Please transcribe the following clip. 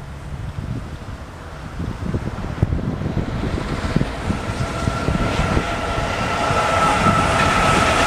(no speech)